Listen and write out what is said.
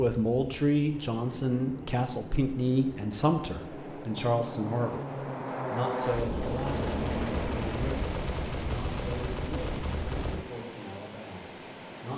with Moultrie, Johnson, Castle Pinckney, and Sumter in Charleston Harbor. Not so